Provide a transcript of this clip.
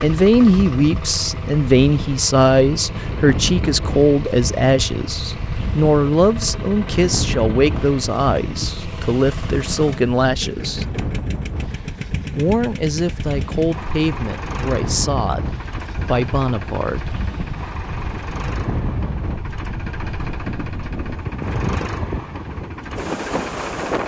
In vain he weeps, in vain he sighs, her cheek is cold as ashes, nor love's own kiss shall wake those eyes to lift their silken lashes. Worn as if thy cold pavement were a sod by Bonaparte.